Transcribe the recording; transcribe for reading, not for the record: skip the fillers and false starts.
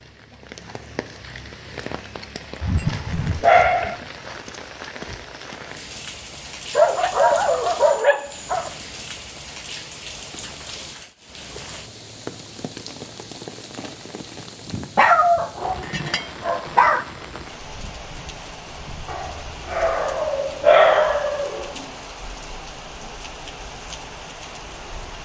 (no speech)